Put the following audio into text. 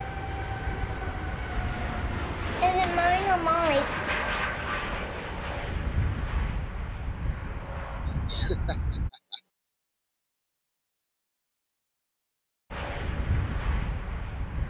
Is it mine or Molly's?